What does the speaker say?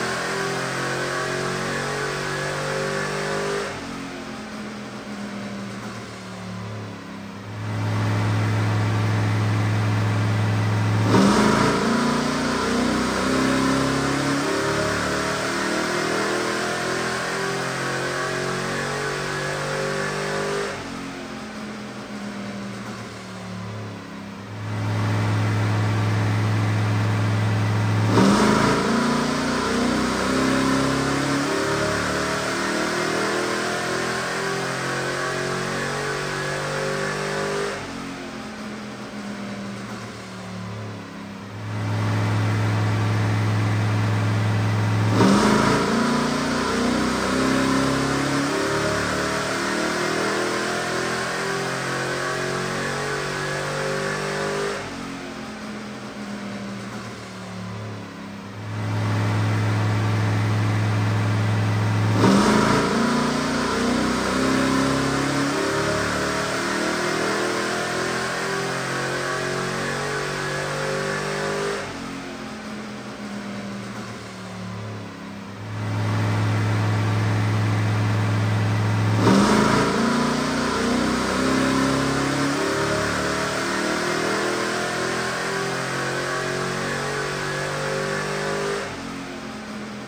(no speech)